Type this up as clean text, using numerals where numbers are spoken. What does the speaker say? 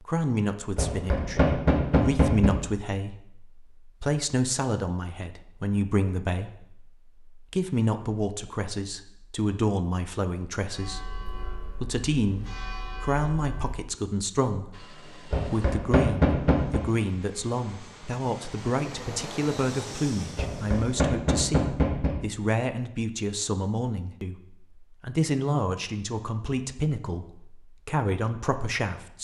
Crown me not with spinach, wreath me not with hay, place no salad on my head when you bring the bay. Give me not the watercresses to adorn my flowing tresses, but at e'en crown my pockets good and strong with the green that's long. Thou art the bright particular bird of plumage I most hope to see this rare and beauteous summer morning, and is enlarged into a complete pinnacle, carried on proper shafts